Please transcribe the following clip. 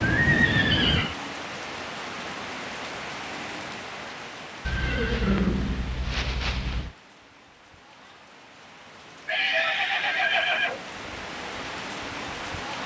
(no speech)